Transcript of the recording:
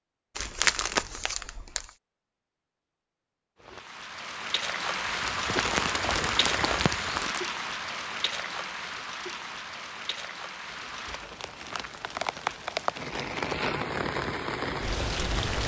(no speech)